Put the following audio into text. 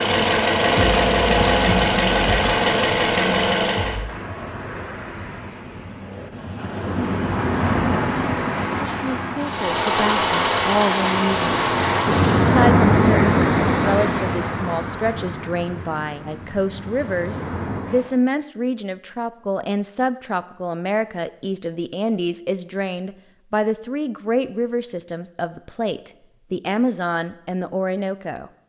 It's actually safer to bank all when you use. Aside from certain relatively small stretches drained by coast rivers, this immense region of tropical and subtropical America east of the Andes is drained by the three great river systems of the plate, the Amazon and the Orinoco.